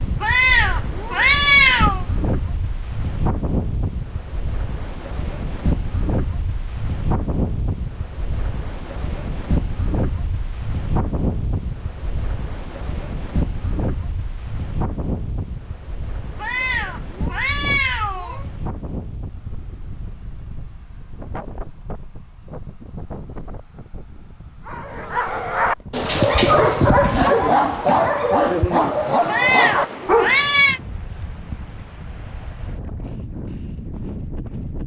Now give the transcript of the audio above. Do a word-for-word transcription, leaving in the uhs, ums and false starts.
(no speech)